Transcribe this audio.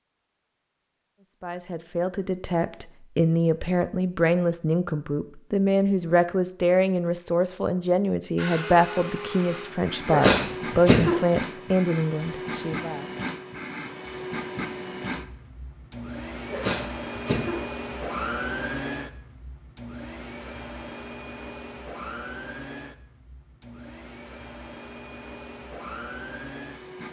The spies had failed to detect, in the apparently brainless nincompoop, the man whose reckless daring and resourceful ingenuity had baffled the keenest French spies, both in France and in England. She laughed.